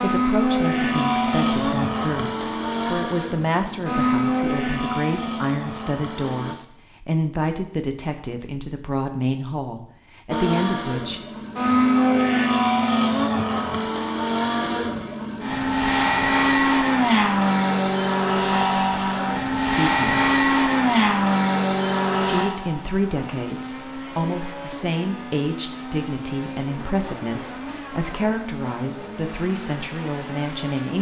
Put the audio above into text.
His approach must have been expected and observed, for it was the master of the house who opened the great iron studded doors and invited the detective into the broad main hall, at the end of which gaped in 3 decades almost the same aged dignity and impressiveness as characterized the 3-century-old mansion in